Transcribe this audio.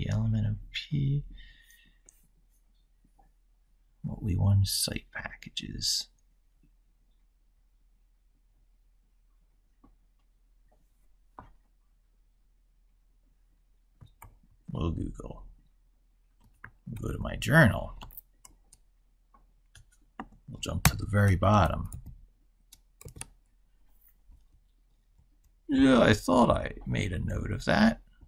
the element of P, what we want is site packages. We'll Google. We'll go to my journal. We'll jump to the very bottom. Yeah, I thought I made a note of that.